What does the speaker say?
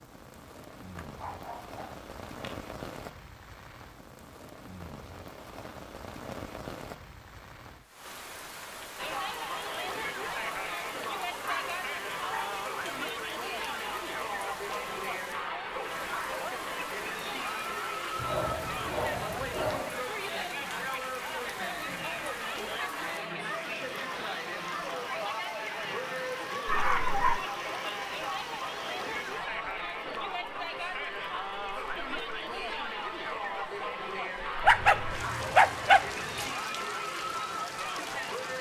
(no speech)